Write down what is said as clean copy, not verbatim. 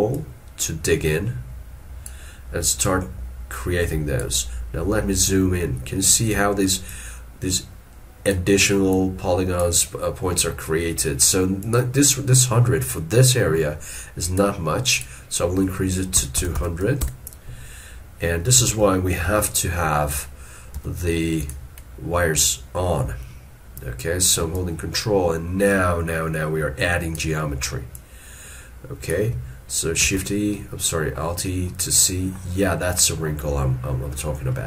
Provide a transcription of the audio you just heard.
to dig in and start creating those. Now let me zoom in. Can you see how these additional polygons points are created? So this 100 for this area is not much, so I will increase it to 200. And this is why we have to have the wires on. Okay, so I'm holding control, and now we are adding geometry. Okay, so Alt E to see, yeah, that's a wrinkle I'm talking about.